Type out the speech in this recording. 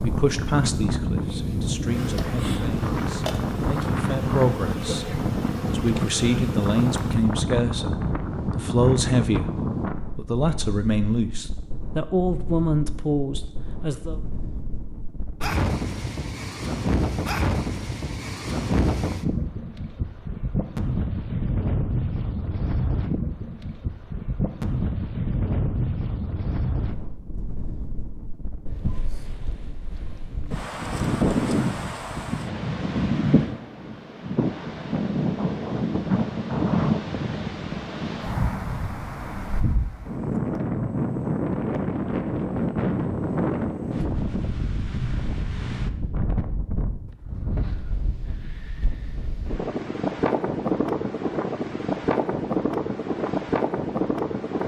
We pushed past these cliffs into streams of heavy vehicles, making fair progress. As we proceeded, the lanes became scarcer, the flows heavier, but the latter remained loose. The old woman paused, as though...